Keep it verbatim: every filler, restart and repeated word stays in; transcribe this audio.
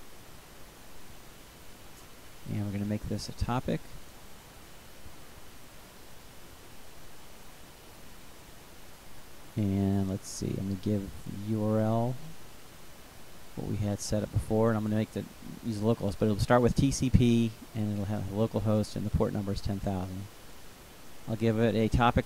And we're going to make this a topic. And let's see, I'm going to give the U R L what we had set up before, and I'm going to make the use the localhost, but it'll start with T C P and it'll have a localhost and the port number is ten thousand. I'll give it a topic